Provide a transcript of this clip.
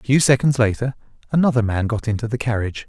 A few seconds later, another man got into the carriage.